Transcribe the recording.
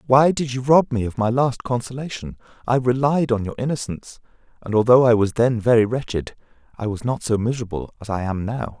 Why did you rob me of my last consolation? I relied on your innocence, and although I was then very wretched, I was not so miserable as I am now.